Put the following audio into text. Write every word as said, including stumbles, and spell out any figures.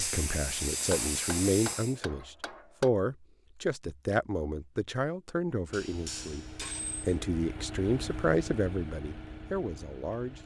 compassionate sentence remained unfinished, for, just at that moment, the child turned over in his sleep, and to the extreme surprise of everybody, there was a large